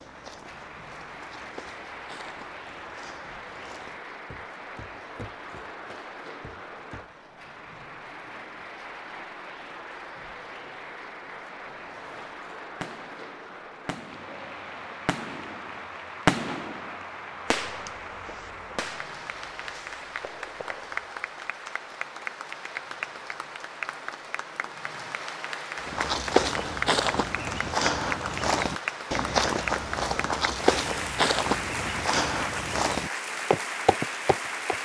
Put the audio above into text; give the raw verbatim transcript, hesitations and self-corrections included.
(no speech)